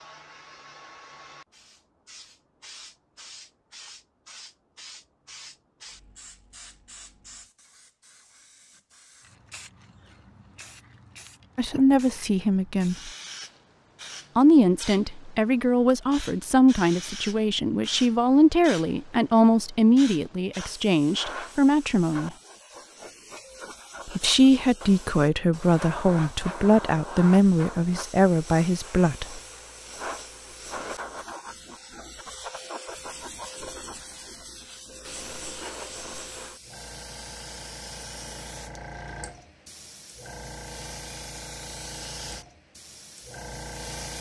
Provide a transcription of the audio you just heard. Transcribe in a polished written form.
I shall never see him again. On the instant, every girl was offered some kind of situation which she voluntarily and almost immediately exchanged for matrimony. If she had decoyed her brother home to blot out the memory of his error by his blood,